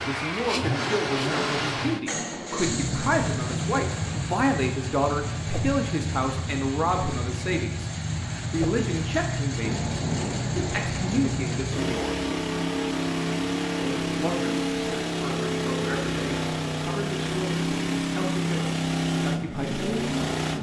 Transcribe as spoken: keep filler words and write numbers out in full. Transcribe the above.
This Moor could kill the woman of his beauty, could deprive him of his wife, violate his daughter, pillage his house, and rob him of his savings. Religion checked his invasions. He excommunicated this Moor. London, further and further every day, covered his ruins, held the occupied